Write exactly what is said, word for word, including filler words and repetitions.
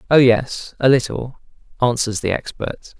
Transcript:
"Oh yes, a little," answers the expert.